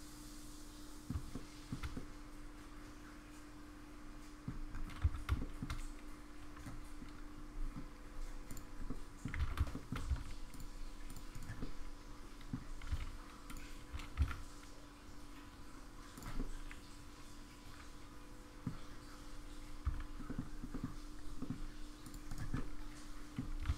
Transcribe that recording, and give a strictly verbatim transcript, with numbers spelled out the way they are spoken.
(no speech)